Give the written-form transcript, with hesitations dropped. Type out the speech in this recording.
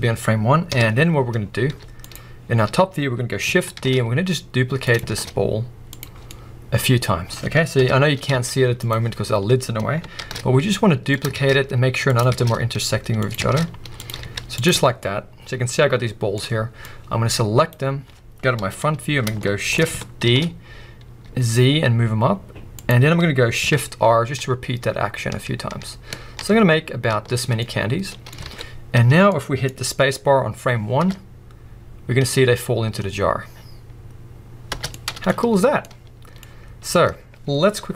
be on frame 1, and then what we're going to do, in our top view, we're going to go Shift D, and we're going to just duplicate this ball a few times. Okay, so I know you can't see it at the moment because our lid's in the way, but we just want to duplicate it and make sure none of them are intersecting with each other. So just like that. So you can see I got these balls here. I'm going to select them, go to my front view, I'm going to go Shift D, Z, and move them up. And then I'm going to go Shift R just to repeat that action a few times. So I'm going to make about this many candies. And now if we hit the space bar on frame 1, we're going to see they fall into the jar. How cool is that? So let's quickly